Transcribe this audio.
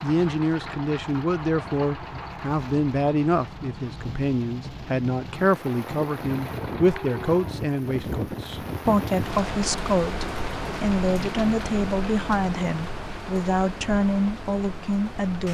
The engineer's condition would therefore have been bad enough if his companions had not carefully covered him with their coats and waistcoats. Pocket of his coat and laid it on the table behind him, without turning or looking at Doom.